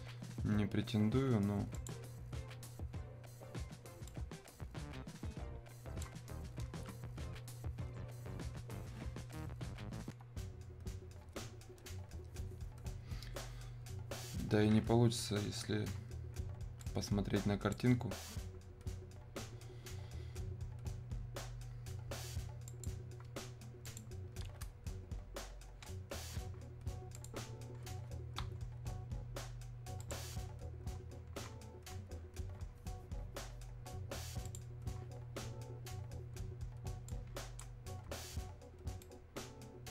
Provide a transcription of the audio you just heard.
Не претендую, но... Да и не получится, если посмотреть на картинку.